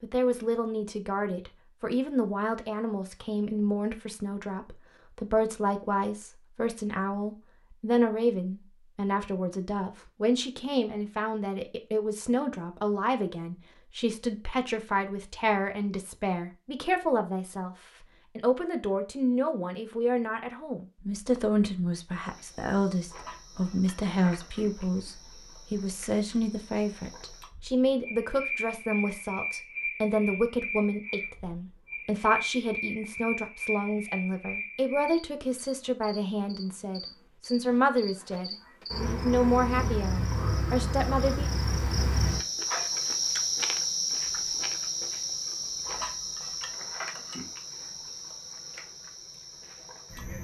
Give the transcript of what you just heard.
But there was little need to guard it, for even the wild animals came and mourned for Snowdrop, the birds likewise, first an owl, then a raven, and afterwards a dove. When she came and found that it was Snowdrop, alive again, she stood petrified with terror and despair. "Be careful of thyself, and open the door to no one if we are not at home." Mr. Thornton was perhaps the eldest of Mr. Hale's pupils. He was certainly the favorite. She made the cook dress them with salt, and then the wicked woman ate them, and thought she had eaten Snowdrop's lungs and liver. A brother took his sister by the hand and said, "Since our mother is dead, no more happy hour. Our stepmother be..."